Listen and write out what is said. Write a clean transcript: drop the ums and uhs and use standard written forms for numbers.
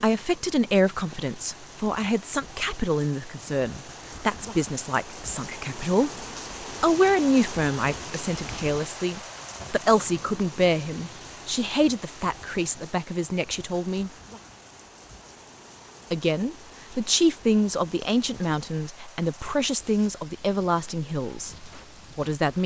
I affected an air of confidence, for I had sunk capital in the concern. That's business-like, sunk capital. "Oh, we're a new firm," I assented carelessly. But Elsie couldn't bear him. She hated the fat crease at the back of his neck, she told me. Again, the chief things of the ancient mountains and the precious things of the everlasting hills. What does that mean?